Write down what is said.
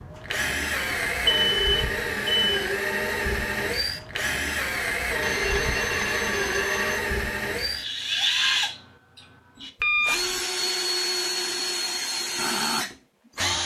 (no speech)